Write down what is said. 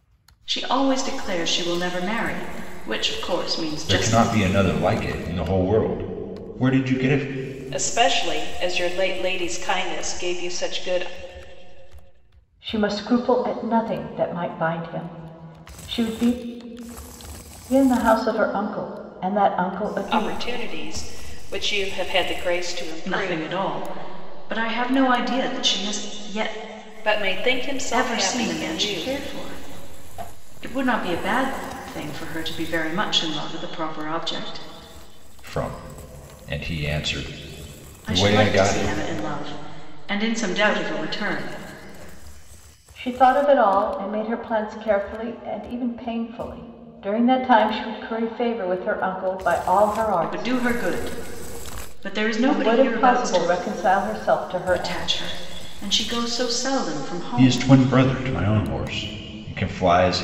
She always declares she will never marry, which of course means there cannot be another like it in the whole world. Where did you get it? Especially as your late lady's kindness gave you such good... She must scruple at nothing that might bind him. She would be in the house of her uncle, and that uncle again. Opportunities which you have had the grace to improve. Nothing at all. But I have no idea that she has yet... But may think himself ever seen a man she cared for. It would not be a bad thing for her to be very much in love with the proper object. And he answered, I should like to see Emma in love, and in some doubt of a return. She thought of it all, and made her plans carefully and even painfully. During that time she would curry favor with her uncle by all her arts. It would do her good. But there is nobody hereabouts to reconcile herself to her attach her, and she goes so seldom from home. He is twin brother to my own horse, and can fly as